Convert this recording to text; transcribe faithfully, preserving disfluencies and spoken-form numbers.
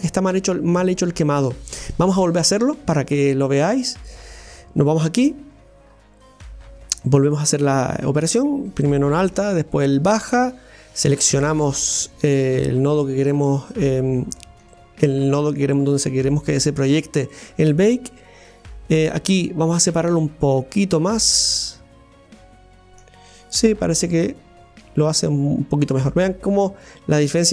que está mal hecho, mal hecho el quemado. Vamos a volver a hacerlo para que lo veáis. Nos vamos aquí. Volvemos a hacer la operación. Primero en alta, después el baja. Seleccionamos eh, el nodo que queremos, eh, el nodo que queremos, donde se queremos que se proyecte el bake. Eh, aquí vamos a separarlo un poquito más. Sí, parece que lo hace un poquito mejor. Vean cómo la diferencia